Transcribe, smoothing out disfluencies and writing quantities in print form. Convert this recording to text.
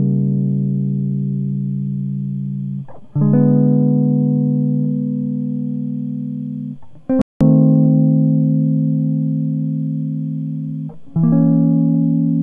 (no speech)